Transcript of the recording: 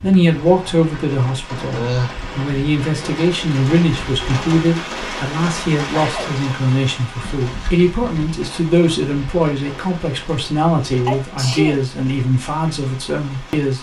Then he had walked over to the hospital, and when the investigation in Greenwich was concluded, at last he had lost his inclination for food. A department is to those it employs a complex personality with ideas and even fads of its own.